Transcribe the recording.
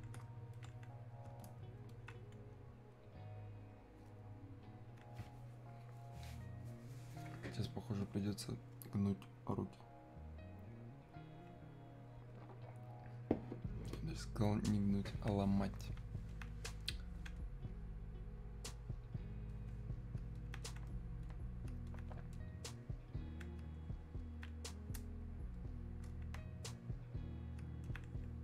Сейчас, похоже, придется гнуть руки. Я сказал не гнуть, а ломать.